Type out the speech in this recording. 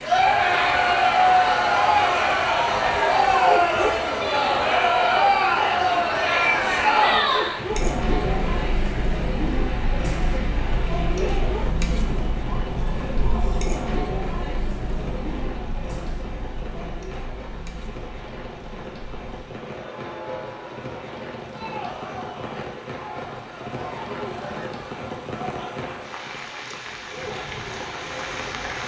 (no speech)